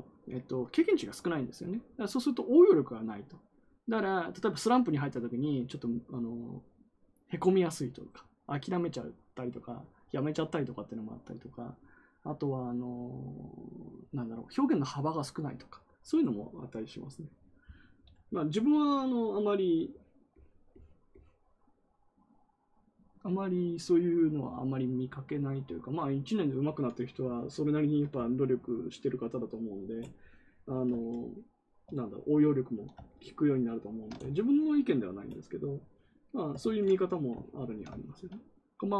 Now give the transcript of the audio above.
経験値が少ないんですよね。だからそうすると応用力がないと。だから、例えばスランプに入った時に、ちょっと、へこみやすいとか、諦めちゃったりとか、やめちゃったりとかっていうのもあったりとか、あとは、なんだろう、表現の幅が少ないとか、そういうのもあったりしますね。まあ、自分は、あまりそういうのはあまり見かけないというか、まあ1年で上手くなってる人はそれなりにやっぱ努力してる方だと思うんで、なんだろう、応用力も効くようになると思うんで、自分の意見ではないんですけど、まあそういう見方もあるにはありますよね。こんばんは。